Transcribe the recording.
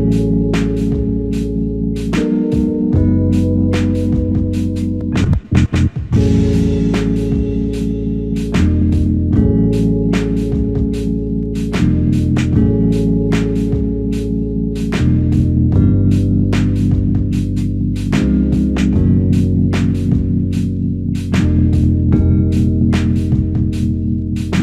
(no speech)